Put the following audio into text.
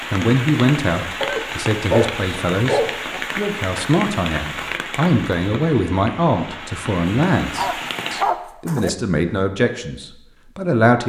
And when he went out, he said to his playfellows, "Look how smart I am. I am going away with my aunt to foreign lands." The minister made no objections, but allowed